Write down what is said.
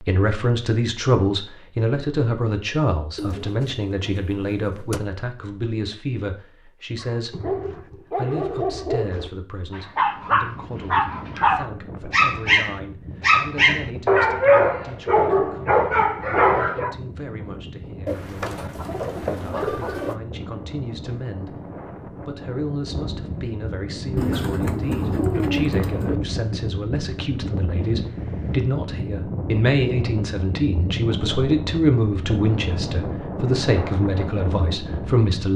In reference to these troubles, in a letter to her brother Charles, after mentioning that she had been laid up with an attack of bilious fever, she says, "I live upstairs for the present, and am coddled, thank for every line, and as Nelly tasted Detroit for comfort, wanting very much to hear her mother. I'm happy to find she continues to mend, but her illness must have been a very serious one indeed." Lord Cheeseacre, whose senses were less acute than the lady's, did not hear. In May 1817, she was persuaded to remove to Winchester for the sake of medical advice from Mr.